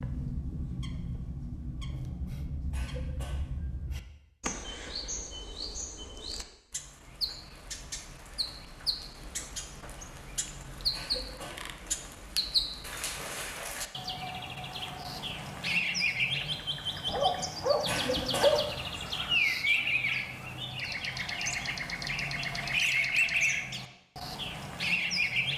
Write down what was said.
(no speech)